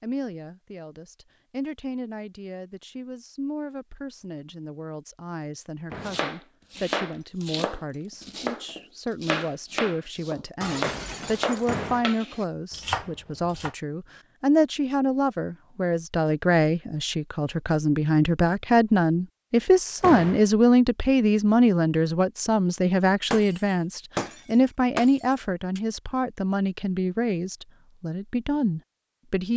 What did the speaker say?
Amelia, the eldest, entertained an idea that she was more of a personage in the world's eyes than her cousin, that she went to more parties, which certainly was true if she went to any, that she wore finer clothes, which was also true, and that she had a lover, whereas Dolly Grey, as she called her cousin behind her back, had none. If his son is willing to pay these moneylenders what sums they have actually advanced, and if by any effort on his part the money can be raised, let it be done. But he